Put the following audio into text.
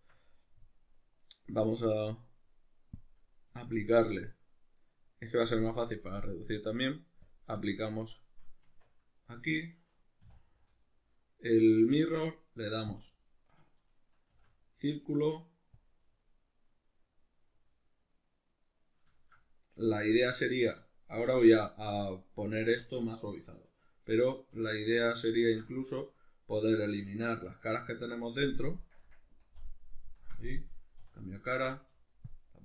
Vamos a aplicarle. Es que va a ser más fácil para reducir también. Aplicamos aquí el mirror, le damos círculo. La idea sería, ahora voy a poner esto más suavizado, pero la idea sería incluso poder eliminar las caras que tenemos dentro. ¿Sí? Cambio cara,